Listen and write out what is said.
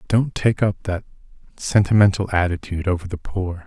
Don't take up that sentimental attitude over the poor.